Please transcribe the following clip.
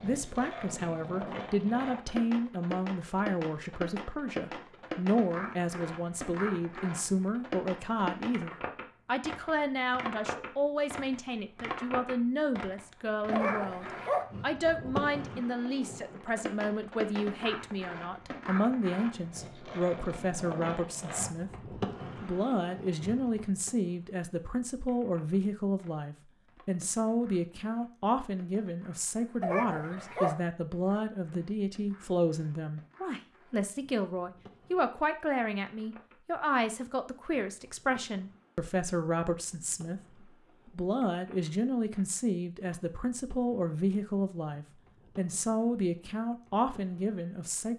This practice, however, did not obtain among the fire worshippers of Persia, nor, as was once believed, in Sumer or Akkad either. I declare now, and I shall always maintain it, that you are the noblest girl in the world. I don't mind in the least at the present moment whether you hate me or not. Among the ancients, wrote Professor Robertson Smith, blood is generally conceived as the principle or vehicle of life, and so the account often given of sacred waters is that the blood of the deity flows in them. Why, Leslie Gilroy, you are quite glaring at me. Your eyes have got the queerest expression. Professor Robertson Smith, blood is generally conceived as the principle or vehicle of life, and so the account often given of sacred